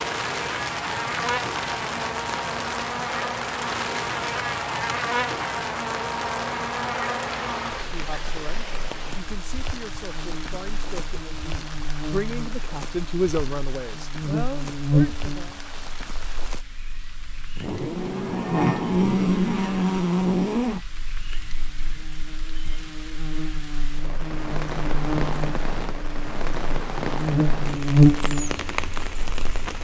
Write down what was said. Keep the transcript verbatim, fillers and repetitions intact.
That's right. You can see for yourself what Klein spoke about him bringing the captain to his own runaways. Well, first of all,